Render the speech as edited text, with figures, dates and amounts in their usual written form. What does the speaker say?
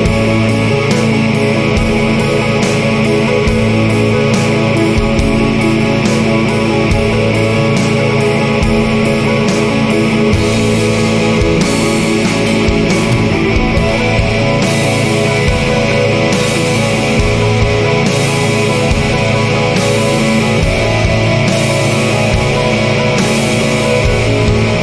(no speech)